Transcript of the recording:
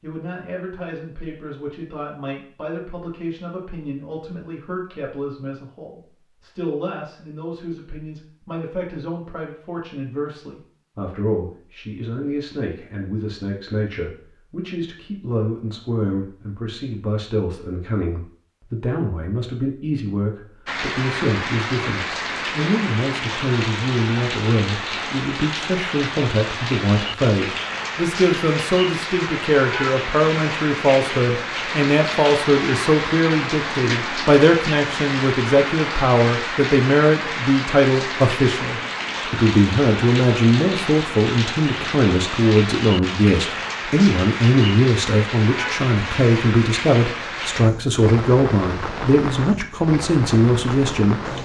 He would not advertise in papers which he thought might, by their publication of opinion, ultimately hurt capitalism as a whole. Still less in those whose opinions might affect his own private fortune adversely. After all, she is only a snake, and with a snake's nature, which is to keep low and squirm and proceed by stealth and cunning. The downway must have been easy work, but the ascent is different. When one wants to close his view in the upper world, it would be special contact with the white fae. This gives them so distinct a character of parliamentary falsehood, and that falsehood is so clearly dictated by their connection with executive power that they merit the title official. It would be hard to imagine more thoughtful and tender kindness towards Laurent Biest. Anyone owning real estate on which China K can be discovered strikes a sort of goldmine. There is much common sense in your suggestion.